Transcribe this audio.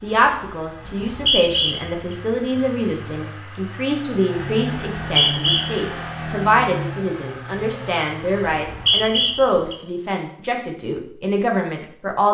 The obstacles to usurpation and the facilities of resistance increased with the increased extent of the state, provided the citizens understand their rights and are disposed to defend them when subjected to in a government for all